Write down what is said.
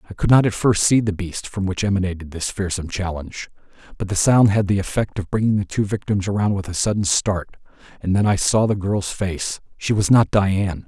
I could not at first see the beast from which emanated this fearsome challenge, but the sound had the effect of bringing the two victims around with a sudden start, and then I saw the girl's face. She was not Diane.